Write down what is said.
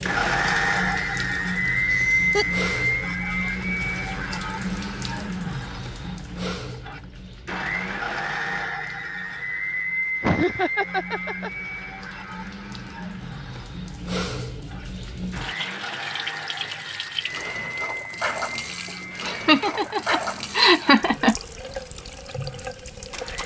(no speech)